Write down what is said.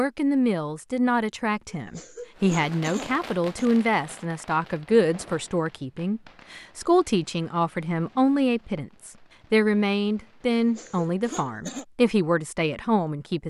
Work in the mills did not attract him. He had no capital to invest in a stock of goods for storekeeping. School teaching offered him only a pittance. There remained, then, only the farm, if he were to stay at home and keep his